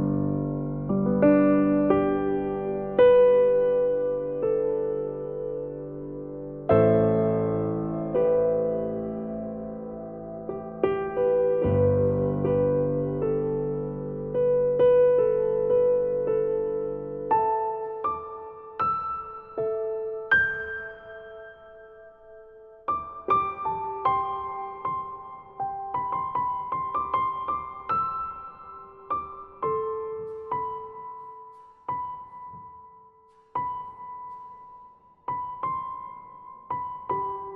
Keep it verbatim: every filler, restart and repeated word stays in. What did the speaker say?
(no speech)